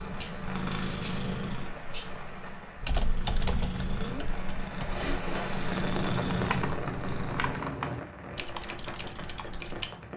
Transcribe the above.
(no speech)